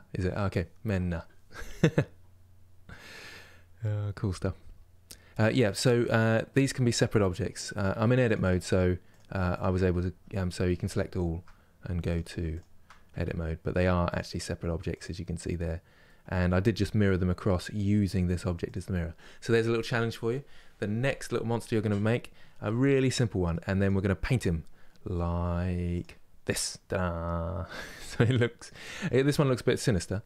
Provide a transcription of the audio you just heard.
is it? Okay, Menna. Cool stuff. Yeah, so these can be separate objects. I'm in edit mode, so I was able to, so you can select all and go to edit mode, but they are actually separate objects, as you can see there. And I did just mirror them across using this object as the mirror. So there's a little challenge for you. The next little monster you're going to make, a really simple one, and then we're going to paint him like this. Ta-da! So it looks, this one looks a bit sinister.